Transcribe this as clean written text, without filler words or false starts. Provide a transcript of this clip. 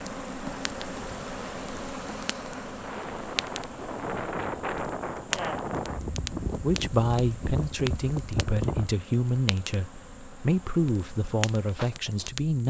which by penetrating deeper into human nature may prove the former affections to be